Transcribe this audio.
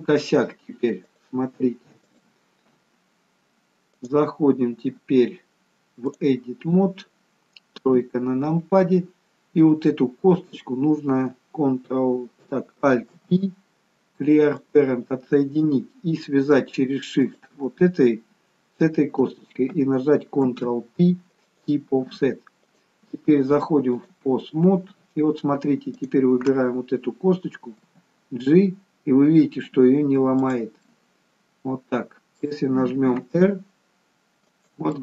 косяк теперь. Смотрите. Заходим теперь в Edit Mode. Тройка на нампаде. И вот эту косточку нужно Alt-I, Clear Parent отсоединить и связать через Shift вот с этой косточкой и нажать Ctrl-P, Keep Offset. Теперь заходим в Pose Mode. И вот смотрите, теперь выбираем вот эту косточку G. И вы видите, что ее не ломает. Вот так. Если нажмем R, вот